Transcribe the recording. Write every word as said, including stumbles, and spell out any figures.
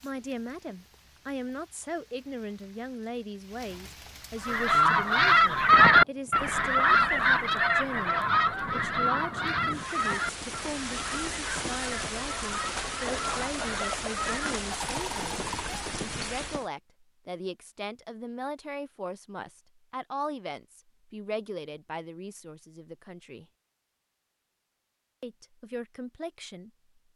My dear madam, I am not so ignorant of young ladies' ways as you wish to believe. It is this delightful habit of journaling which largely contributes to form the easy style of writing for which ladies are so genuinely favored. And to recollect that the extent of the military force must, at all events, be regulated by the resources of the country. Of your complexion,